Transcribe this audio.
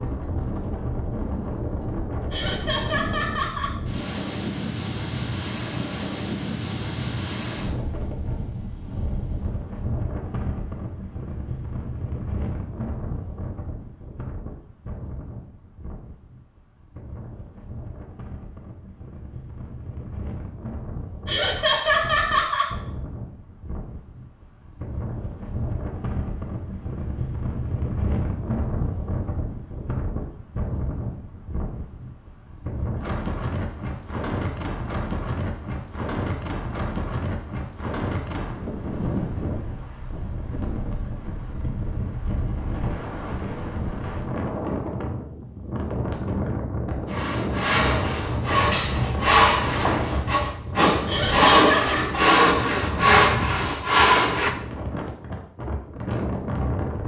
(no speech)